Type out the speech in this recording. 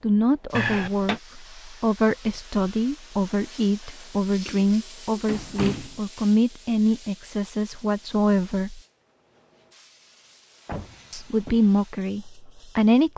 Do not overwork, overstudy, overeat, overdrink, oversleep, or commit any excesses whatsoever would be mockery, and any